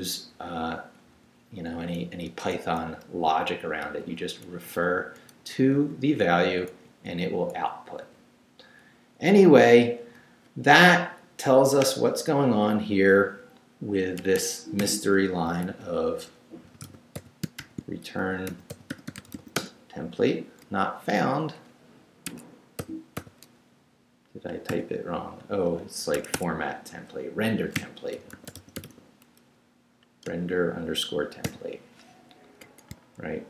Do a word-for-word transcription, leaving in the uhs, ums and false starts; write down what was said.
use uh, you know, any, any Python logic around it. You just refer to the value and it will output. Anyway, that tells us what's going on here with this mystery line of return template not found. Did I type it wrong? Oh, it's like format template, render template. Render underscore template, right?